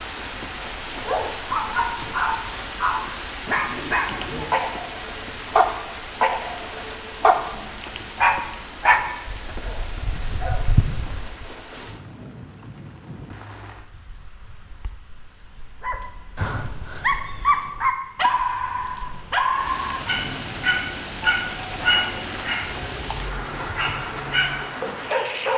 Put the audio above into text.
(no speech)